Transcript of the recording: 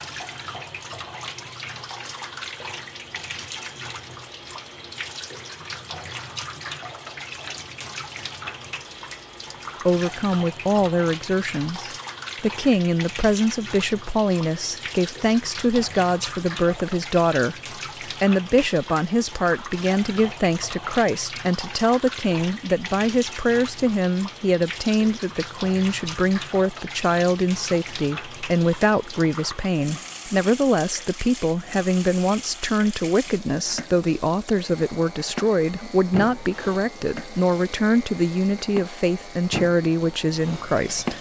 Overcome with all their exertions, the king, in the presence of Bishop Paulinus, gave thanks to his gods for the birth of his daughter, and the bishop on his part began to give thanks to Christ, and to tell the king that by his prayers to him he had obtained that the queen should bring forth the child in safety, and without grievous pain. Nevertheless, the people, having been once turned to wickedness, though the authors of it were destroyed, would not be corrected, nor return to the unity of faith and charity which is in Christ.